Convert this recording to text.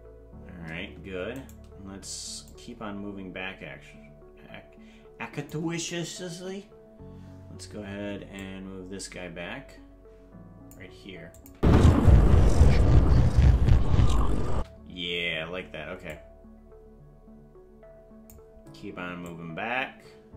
Alright, good. Let's keep on moving back acatwiciously. Let's go ahead and move this guy back. Right here. Yeah, I like that. Okay. Keep on moving back.